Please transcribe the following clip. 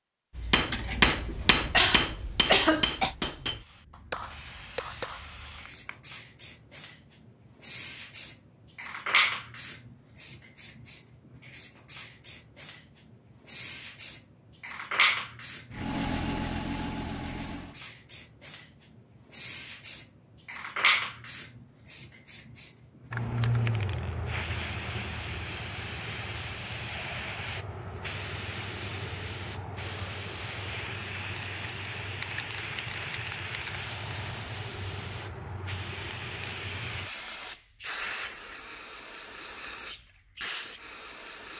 (no speech)